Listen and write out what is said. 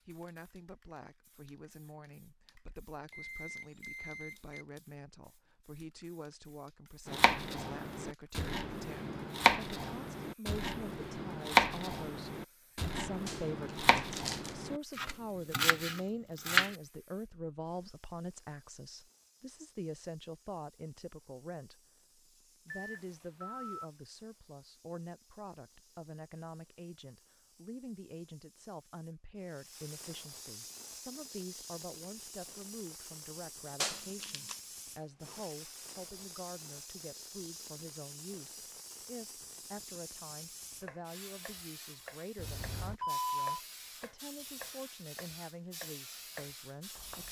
He wore nothing but black, for he was in mourning, but the black was presently to be covered by a red mantle, for he too was to walk in procession as Land Secretary of the town. But the constant motion of the tides offers, in some favored parts, a source of power that will remain as long as the earth revolves upon its axis. This is the essential thought in typical rent, that it is the value of the surplus or net product of an economic agent, leaving the agent itself unimpaired in efficiency. Some of these are but one step removed from direct gratification, as the hoe helping the gardener to get food for his own use. If, after a time, the value of the use is greater than the contract rent, the tenant is fortunate in having his lease, those rents,